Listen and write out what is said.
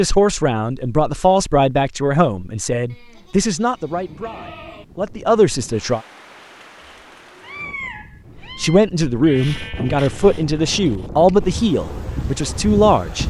his horse round and brought the false bride back to her home and said, "This is not the right bride. Let the other sister try." She went into the room and got her foot into the shoe, all but the heel, which was too large.